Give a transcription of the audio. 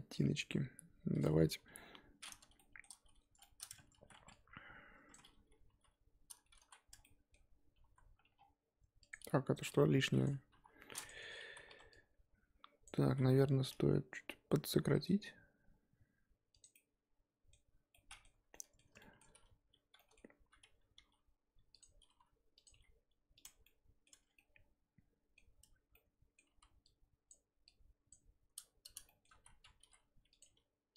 Тиночки. Давайте. Так, это что лишнее? Так, наверное, стоит чуть подсократить.